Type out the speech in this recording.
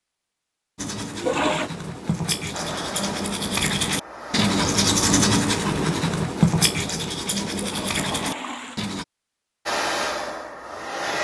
(no speech)